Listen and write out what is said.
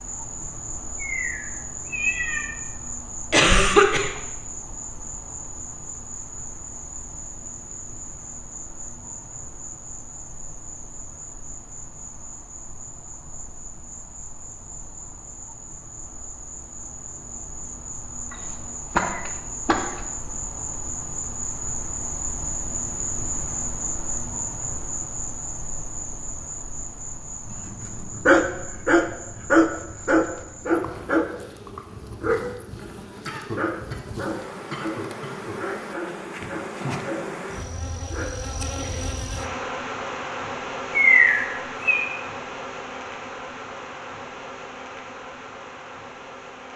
(no speech)